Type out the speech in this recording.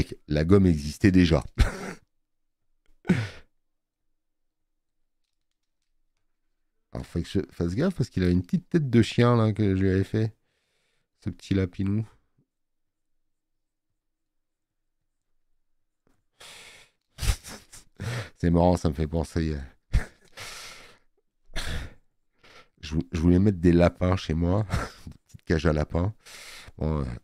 La gomme existait déjà. Alors, faut que je fasse gaffe parce qu'il avait une petite tête de chien là que je lui avais fait. Ce petit lapinou. C'est marrant, ça me fait penser. Je voulais mettre des lapins chez moi. Une petite cage à lapins. Bon,